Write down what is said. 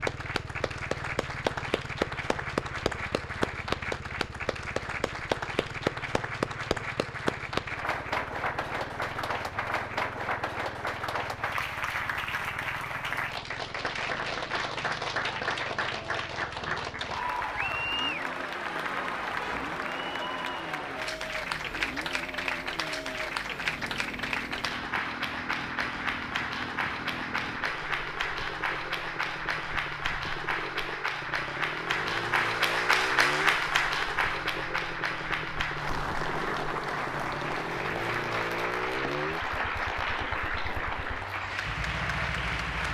(no speech)